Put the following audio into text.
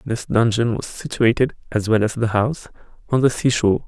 This dungeon was situated, as well as the house, on the seashore,